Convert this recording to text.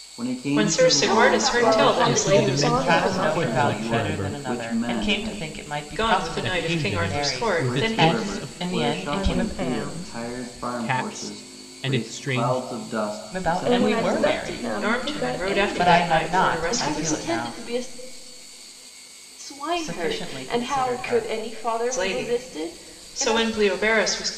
When Sir Segwarides heard tell that his lady was in King's no one valued better than another, and came to think it might be gone with the knight of King Arthur's court, then in the end it came of cats and its strange and we were married. Normanton rode after but that night for the rest of his life. Swineherd, and how could any father have resisted? So when Bleoberis was